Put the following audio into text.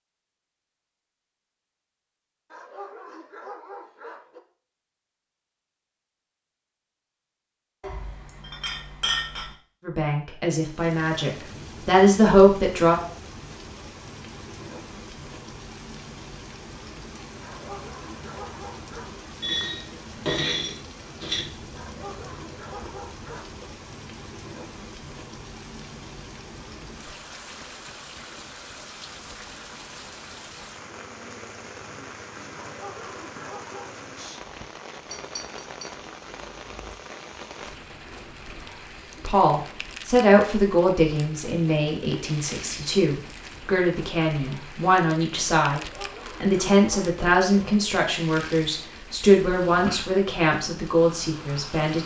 Bank as if by magic. That is the hope that dropped. Paul set out for the gold diggings in May 1862, girded the canyon, one on each side, and the tents of 1,000 construction workers stood where once were the camps of the gold seekers banded